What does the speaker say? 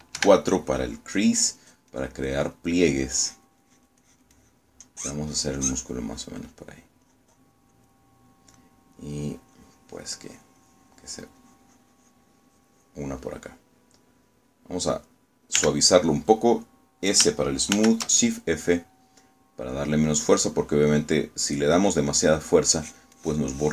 4 para el crease, para crear pliegues. Vamos a hacer el músculo más o menos por ahí. Y pues que se una por acá. Vamos a suavizarlo un poco. S para el smooth, Shift F para darle menos fuerza, porque obviamente si le damos demasiada fuerza pues nos borra